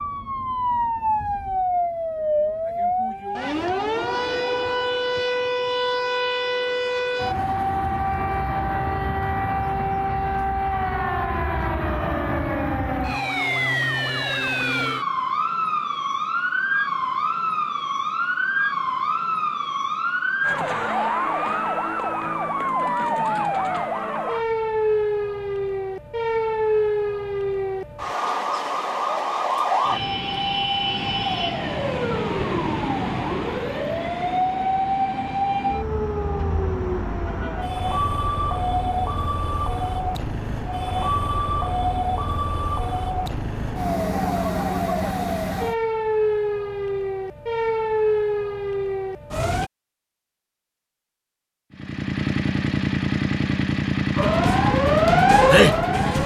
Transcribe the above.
(no speech)